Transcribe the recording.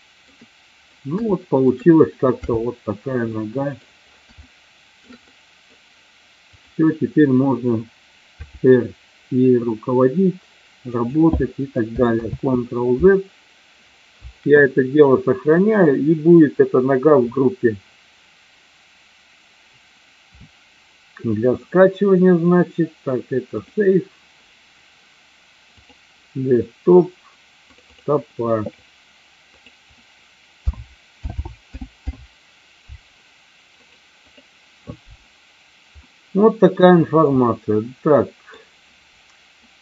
Ну вот получилось как-то вот такая нога. Все, теперь можно ей руководить, работать и так далее. Ctrl-Z. Я это дело сохраняю, и будет эта нога в группе. Для скачивания, значит, так, это сейф, десктоп, стопа. Вот такая информация. Так.